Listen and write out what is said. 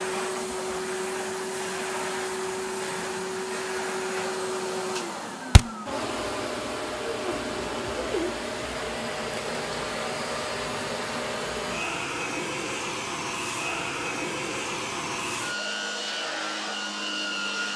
(no speech)